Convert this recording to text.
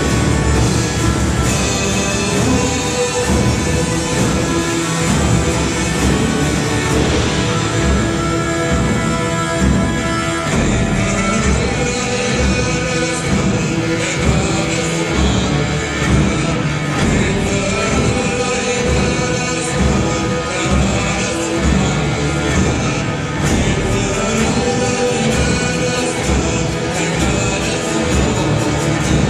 (no speech)